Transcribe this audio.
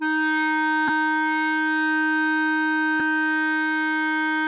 (no speech)